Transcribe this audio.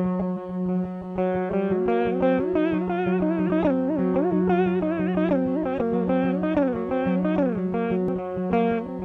(no speech)